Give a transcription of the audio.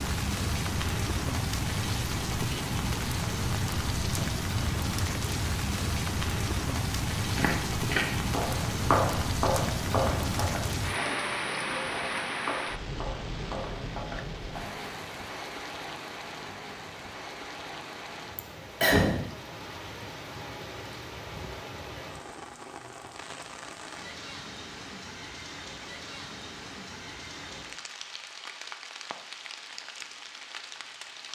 (no speech)